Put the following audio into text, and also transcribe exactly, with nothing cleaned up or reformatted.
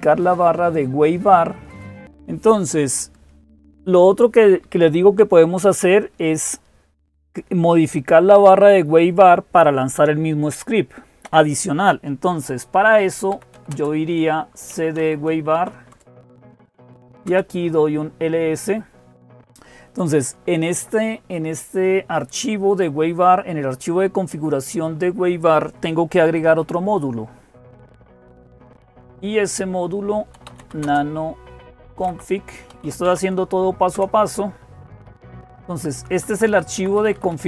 la barra de Wayvar. Entonces, lo otro que, que les digo que podemos hacer es modificar la barra de Wayvar para lanzar el mismo script adicional. Entonces, para eso yo iría cd Wayvar y aquí doy un ls. Entonces, en este, en este archivo de Wayvar, en el archivo de configuración de Wayvar, tengo que agregar otro módulo. Y ese módulo nano config, y estoy haciendo todo paso a paso. Entonces este es el archivo de configuración